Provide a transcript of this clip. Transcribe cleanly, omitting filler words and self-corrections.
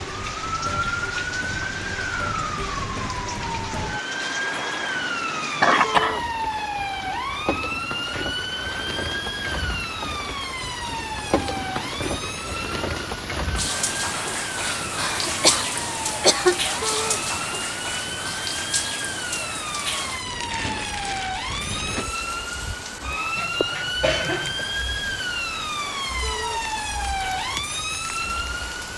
(no speech)